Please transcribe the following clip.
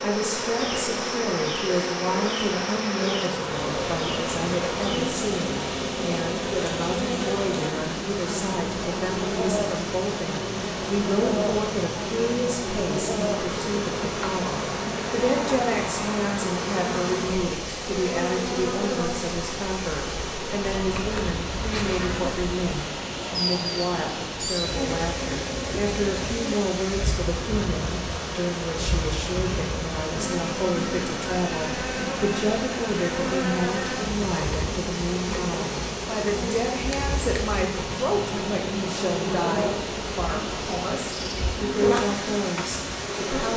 I was struck securely to as wild and unnoticeable a fight as I had ever seen, and, with a mounted warrior on either side to prevent the beast from bolting, we rode forth at a furious pace in pursuit of the owl. Cadet Jeddak's hands and head were removed to be added to the ornaments of his conqueror, and then his women cremated what remained, amid wild, terrible laughter. After a few more words with the female, during which she assured him that I was now fully fit to travel, the judge ordered that we mount and ride after the moon owl. "By the dead hands at my throat, but you shall die, Far Pomus!" The great black horns, the